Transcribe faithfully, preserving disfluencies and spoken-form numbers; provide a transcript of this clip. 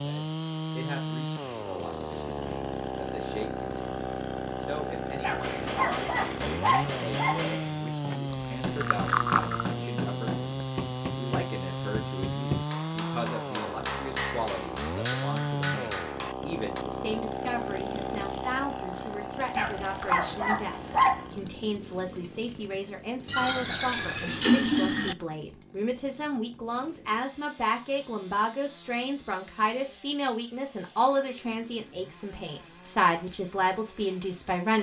right? It had reached a lot sufficient speed that the shape continued. So if anyone in the audience may or wish to expand her doubt about the function of her wings, we liken her to a bee because of the illustrious qualities that belong to the name. Even The same discovery has now thousands who were threatened with operation and death. Contains Leslie safety razor and stylo stopper and six Leslie blades. Rheumatism, weak lungs, asthma, backache, lumbago, strains, bronchitis, female weakness, and all other transient aches and pains. Side, which is liable to be induced by running